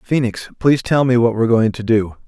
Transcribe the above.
Phoenix, please tell me what we're going to do.